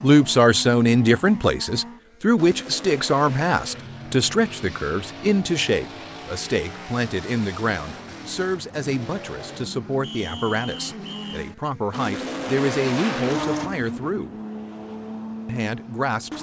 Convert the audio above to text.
Loops are sewn in different places through which sticks are passed to stretch the curves into shape. A stake planted in the ground serves as a buttress to support the apparatus. At a proper height, there is a loophole to fire through. The hand grasps